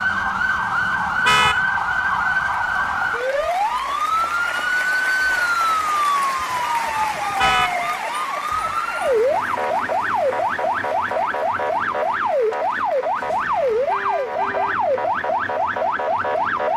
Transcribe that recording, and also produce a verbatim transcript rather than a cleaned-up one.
(no speech)